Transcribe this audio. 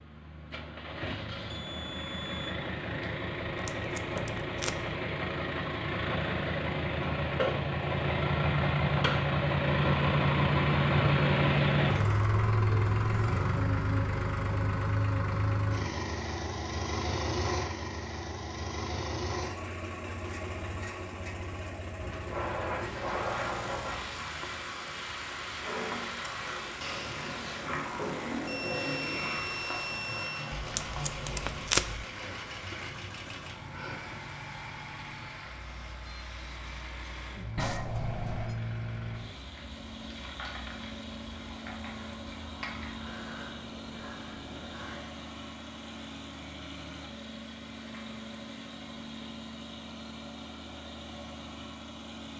(no speech)